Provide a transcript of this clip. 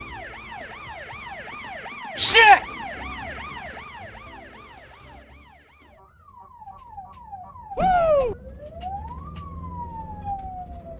Shit! Woo!